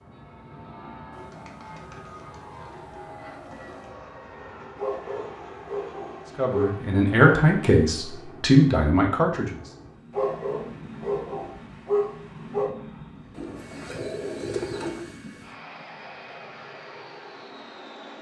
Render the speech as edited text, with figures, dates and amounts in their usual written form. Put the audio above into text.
Covered in an airtight case 2 dynamite cartridges.